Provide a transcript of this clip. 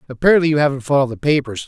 Apparently you haven't followed the papers.